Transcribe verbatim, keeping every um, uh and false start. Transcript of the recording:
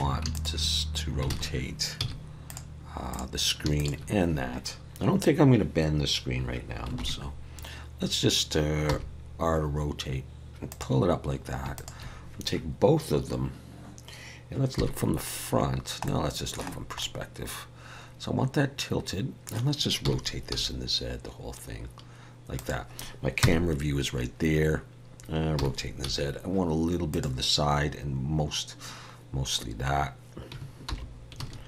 want to, to rotate uh, the screen and that. I don't think I'm going to bend the screen right now, so let's just uh, R to rotate and pull it up like that. We'll take both of them and let's look from the front. No, let's just look from perspective. So I want that tilted, and let's just rotate this in the Z, the whole thing, like that. My camera view is right there. Uh, rotating the Z. I want a little bit of the side, and most, mostly that.